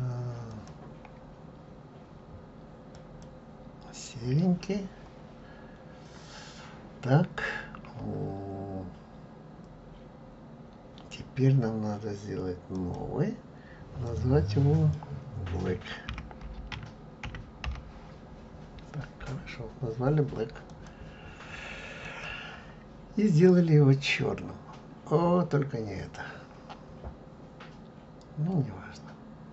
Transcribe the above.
Серенький. Так. Теперь нам надо сделать новый. Назвать его Black. Так, хорошо. Назвали Black. И сделали его черным. О, только не это. Ну, не важно.